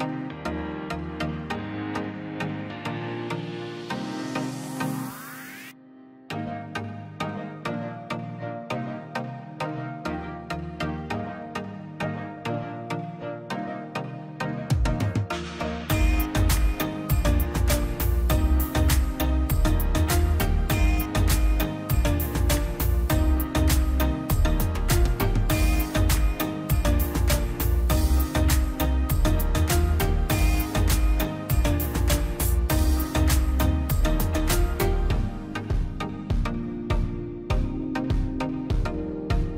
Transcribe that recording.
(no speech)